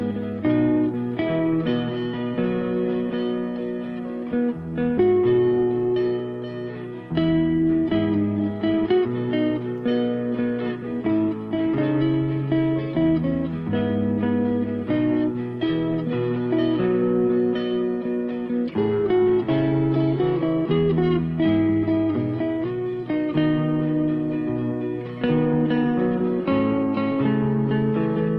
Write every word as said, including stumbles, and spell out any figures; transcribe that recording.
(no speech)